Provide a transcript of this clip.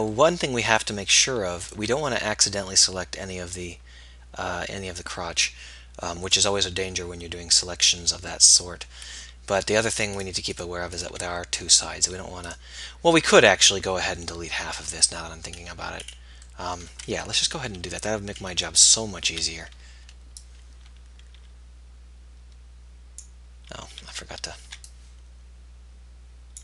One thing we have to make sure of, we don't want to accidentally select any of the crotch, which is always a danger when you're doing selections of that sort. But the other thing we need to keep aware of is that with our two sides, we don't want to, well, we could actually go ahead and delete half of this now that I'm thinking about it. Yeah, let's just go ahead and do that. That would make my job so much easier. Oh, I forgot to